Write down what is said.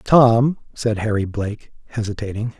Tom, said Harry Blake, hesitating.